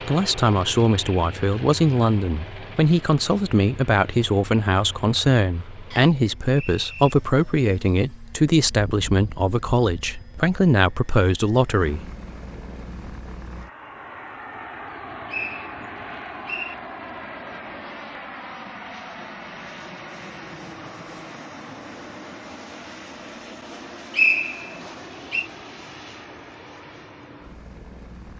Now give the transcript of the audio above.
The last time I saw Mr. Whitefield was in London, when he consulted me about his orphan house concern, and his purpose of appropriating it to the establishment of a college. Franklin now proposed a lottery.